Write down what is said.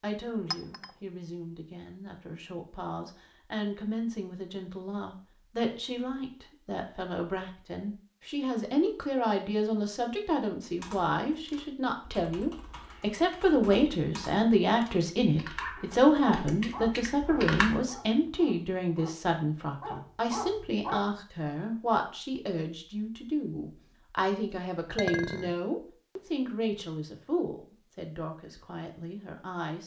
"I told you," he resumed again, after a short pause, and commencing with a gentle laugh, "that she liked that fellow Bracton. If she has any clear ideas on the subject, I don't see why she should not tell you. Except for the waiters and the actors in it, it so happened that the supper room was empty during this sudden fracas. I simply asked her what she urged you to do. I think I have a claim to know." "I think Rachel is a fool," said Dorcas quietly, her eyes